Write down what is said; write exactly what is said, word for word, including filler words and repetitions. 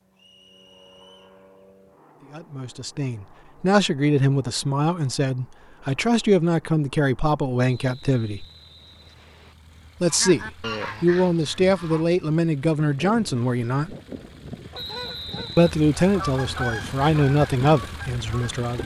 The utmost disdain. Nasha greeted him with a smile and said, "I trust you have not come to carry Papa away in captivity." Let's see. You were on the staff of the late lamented Governor Johnson, were you not? Let the lieutenant tell the story, for I know nothing of it, answered Mister Ogden.